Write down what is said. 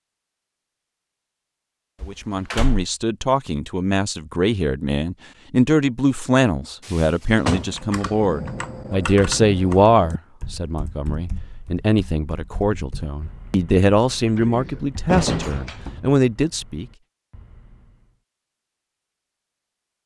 which Montgomery stood talking to a massive gray-haired man in dirty blue flannels who had apparently just come aboard. "I dare say you are," said Montgomery, in anything but a cordial tone. They had all seemed remarkably taciturn, and when they did speak,